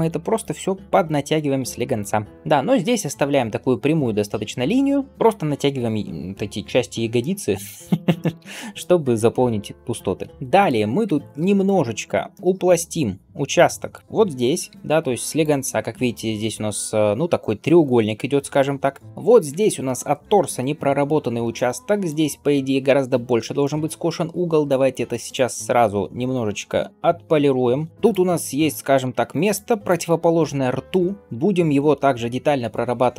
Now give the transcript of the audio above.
Это просто все поднатягиваем с слегонца. Да, но здесь оставляем такую прямую достаточно линию, просто натягиваем эти части ягодицы, чтобы заполнить пустоты. Далее мы тут немножечко упластим участок вот здесь, да, то есть слегонца, как видите, здесь у нас, ну, такой треугольник идет, скажем так. Вот здесь у нас от торса непроработанный участок, здесь, по идее, гораздо больше должен быть скошен угол. Давайте это сейчас сразу немножечко отполируем. Тут у нас есть, скажем так, место, противоположное рту. Будем его также детально прорабатывать